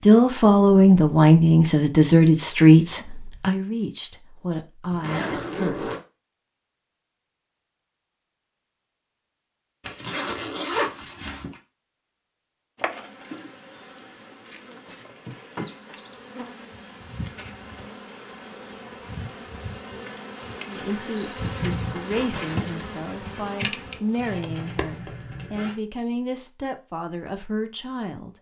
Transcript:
Still following the windings of the deserted streets, I reached what I at first into disgracing himself by marrying her and becoming the stepfather of her child.